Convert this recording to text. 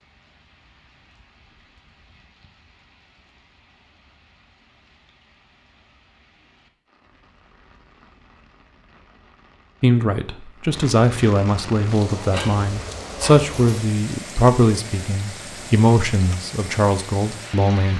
Seemed right, just as I feel I must lay hold of that mind. Such were the, properly speaking, emotions of Charles Gould, lonely and